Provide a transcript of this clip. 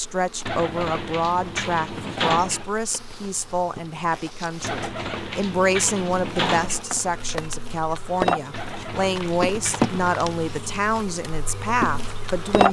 stretched over a broad tract of prosperous, peaceful, and happy country, embracing one of the best sections of California, laying waste not only the towns in its path, but doing